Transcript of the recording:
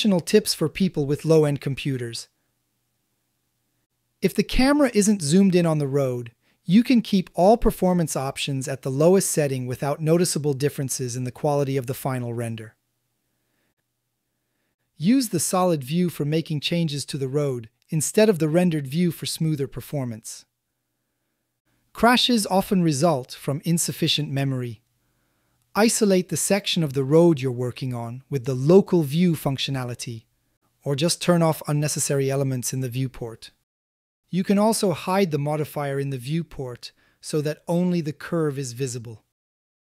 Tips for people with low-end computers. If the camera isn't zoomed in on the road, you can keep all performance options at the lowest setting without noticeable differences in the quality of the final render. Use the solid view for making changes to the road instead of the rendered view for smoother performance. Crashes often result from insufficient memory. Isolate the section of the road you're working on with the local view functionality, or just turn off unnecessary elements in the viewport. You can also hide the modifier in the viewport so that only the curve is visible.